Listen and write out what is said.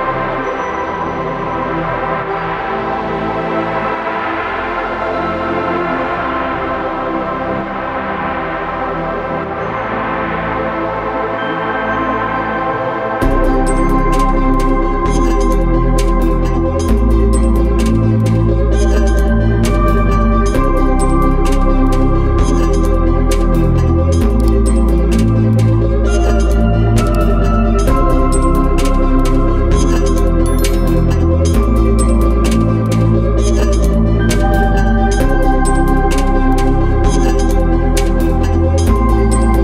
(no speech)